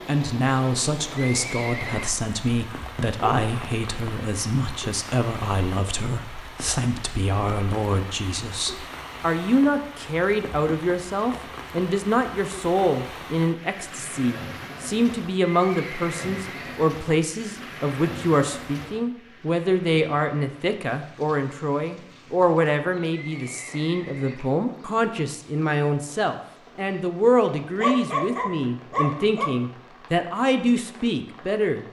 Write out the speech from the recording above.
And now such grace God hath sent me, that I hate her as much as ever I loved her. Thanked be our Lord Jesus. Are you not carried out of yourself? And does not your soul, in an ecstasy, seem to be among the persons or places of which you are speaking, whether they are in Ithaca or in Troy, or whatever may be the scene of the poem? Conscious in my own self, and the world agrees with me in thinking that I do speak better